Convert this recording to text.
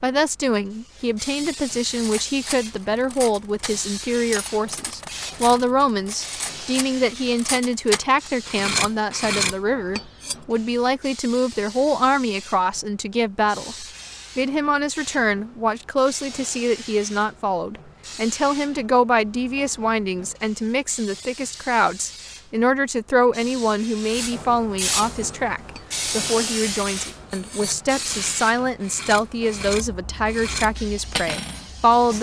By thus doing, he obtained a position which he could the better hold with his inferior forces, while the Romans, deeming that he intended to attack their camp on that side of the river, would be likely to move their whole army across and to give battle. Bid him on his return watch closely to see that he is not followed, and tell him to go by devious windings and to mix in the thickest crowds, in order to throw anyone who may be following off his track before he rejoins you, and with steps as silent and stealthy as those of a tiger tracking his prey, followed